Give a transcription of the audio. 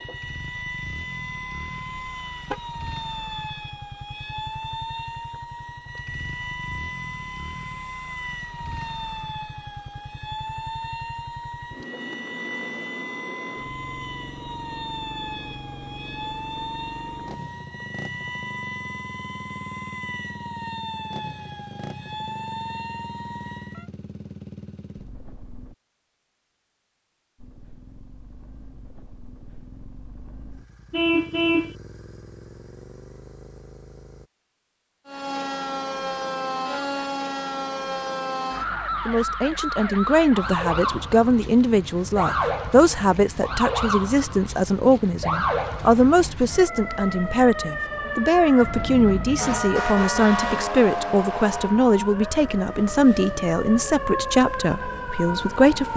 The most ancient and ingrained of the habits which govern the individual's life, those habits that touch his existence as an organism, are the most persistent and imperative. The bearing of pecuniary decency upon the scientific spirit or the quest of knowledge will be taken up in some detail in a separate chapter. Peel's with greater